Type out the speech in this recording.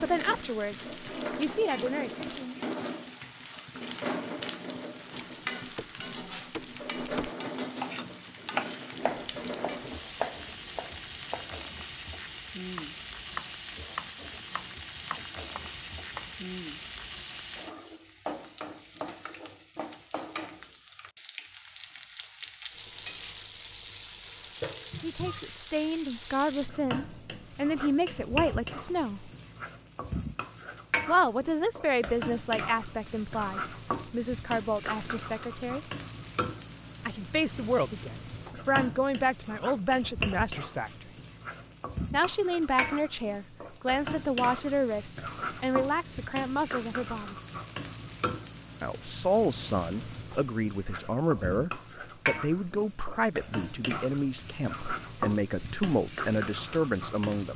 But then afterwards, you see it at dinner again. He takes it stained and scarred with sin, and then he makes it white like the snow. Well, what does this very business-like aspect imply? Mrs. Carr-Boldt asked her secretary. I can face the world again, for I'm going back to my old bench at the master's factory. Now she leaned back in her chair, glanced at the watch at her wrist, and relaxed the cramped muscles of her body. Now, Saul's son agreed with his armor-bearer that they would go privately to the enemy's camp and make a tumult and a disturbance among them.